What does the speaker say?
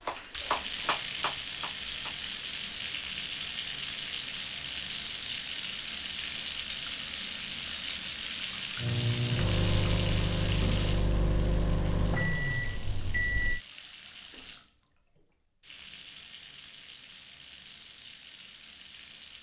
(no speech)